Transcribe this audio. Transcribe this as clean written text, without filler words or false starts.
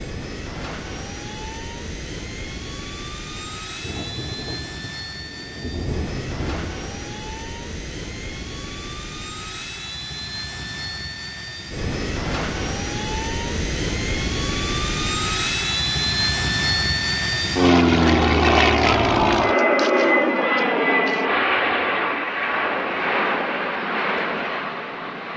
(no speech)